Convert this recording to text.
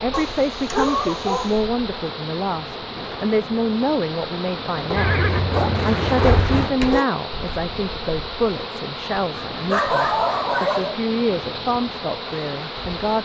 Every place we come to seems more wonderful than the last, and there's no knowing what we may find next. I shudder even now as I think of those bullets and shells at Newcastle after a few years of farm stock rearing and garden.